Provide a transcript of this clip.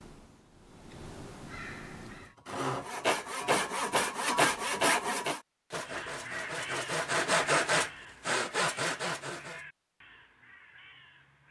(no speech)